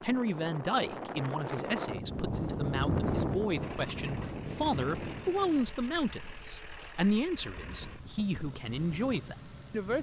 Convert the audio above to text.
Henry Van Dyke, in one of his essays, puts into the mouth of his boy the question, "Father, who owns the mountains?" And the answer is, he who can enjoy them.